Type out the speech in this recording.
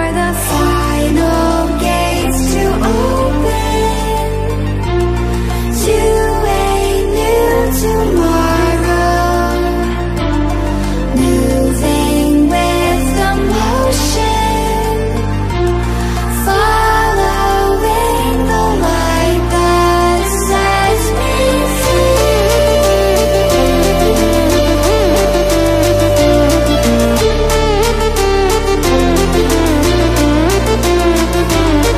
The final gates to open to a new tomorrow, moving with the motion, following the light that sets me